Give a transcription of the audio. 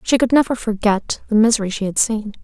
She could never forget the misery she had seen.